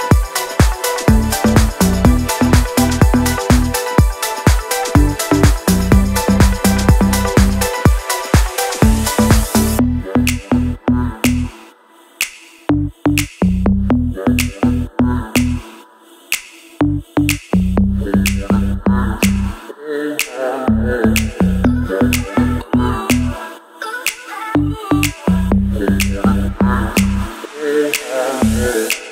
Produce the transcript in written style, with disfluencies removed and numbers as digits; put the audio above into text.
(no speech)